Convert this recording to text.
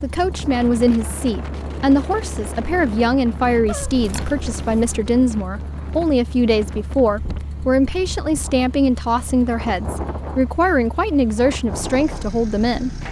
The coachman was in his seat, and the horses, a pair of young and fiery steeds purchased by Mr. Dinsmore only a few days before, were impatiently stamping and tossing their heads, requiring quite an exertion of strength to hold them in.